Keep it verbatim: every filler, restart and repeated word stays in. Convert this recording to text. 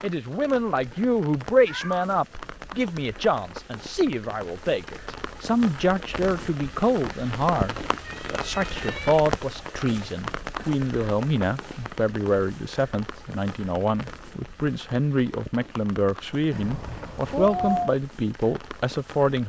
It is women like you who brace men up. Give me a chance, and see if I will take it." Some judged her to be cold and hard, but such a thought was treason. Queen Wilhelmina, on February the seventh, nineteen oh one, with Prince Henry of Mecklenburg-Schwerin, was welcomed by the people as affording